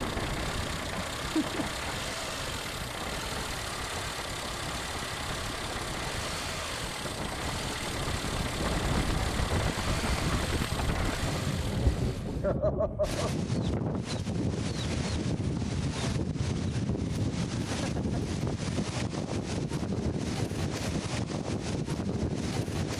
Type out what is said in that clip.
(no speech)